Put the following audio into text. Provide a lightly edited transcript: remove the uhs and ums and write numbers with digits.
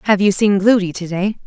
Have you seen Gluty today?